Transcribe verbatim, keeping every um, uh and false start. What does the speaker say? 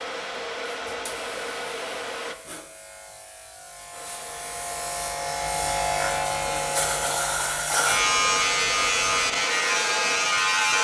(no speech)